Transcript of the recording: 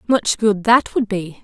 Much good that would be.